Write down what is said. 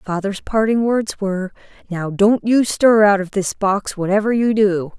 Father's parting words were, "Now don't you stir out of this box, whatever you do."